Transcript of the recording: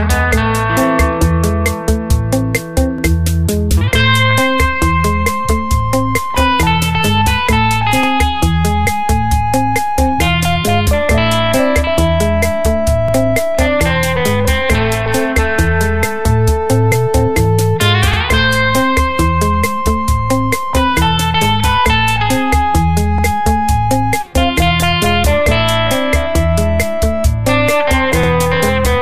(no speech)